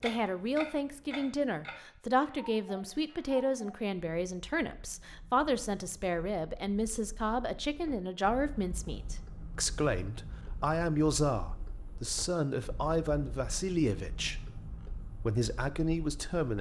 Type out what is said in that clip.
They had a real Thanksgiving dinner. The doctor gave them sweet potatoes and cranberries and turnips. Father sent a spare rib, and Mrs. Cobb a chicken and a jar of mincemeat. Exclaimed, "I am your Tsar, the son of Ivan Vasilievich." When his agony was terminated,